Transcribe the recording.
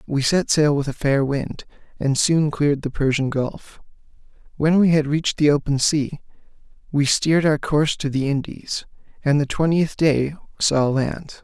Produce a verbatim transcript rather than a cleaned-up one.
We set sail with a fair wind, and soon cleared the Persian Gulf. When we had reached the open sea, we steered our course to the Indies, and the twentieth day saw land.